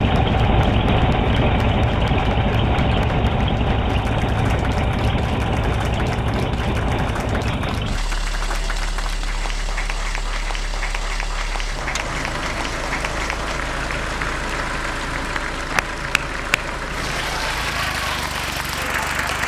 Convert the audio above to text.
(no speech)